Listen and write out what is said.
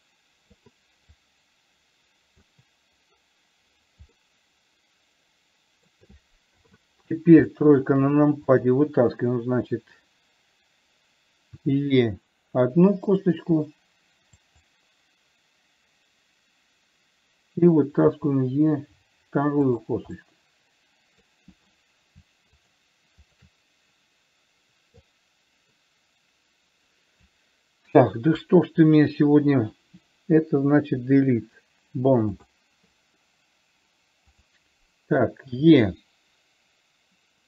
Теперь тройка на нампаде вытаскиваем, значит, Е одну косточку и вытаскиваем Е вторую косточку. Так, да что ж ты мне сегодня, это значит delete, бон. Так, Е.